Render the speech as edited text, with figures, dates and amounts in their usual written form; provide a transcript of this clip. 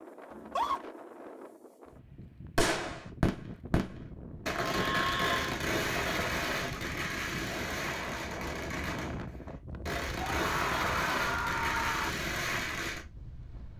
(no speech)